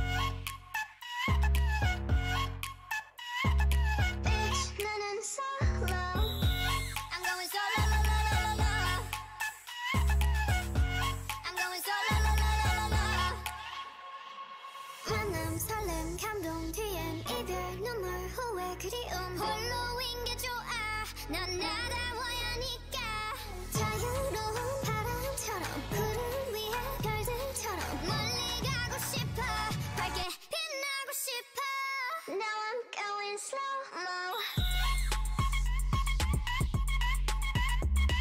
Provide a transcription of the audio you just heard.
설렘 감동 뒤엔 이별 눈물 후회 그리움 홀로인 게 좋아 난 나다워야 하니까 자유로운 바람처럼 구름 위에 별들처럼 멀리 가고 싶어 밝게 빛나고 싶어 Now I'm going slow-mo